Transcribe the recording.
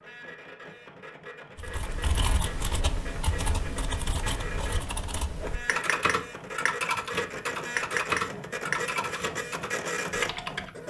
(no speech)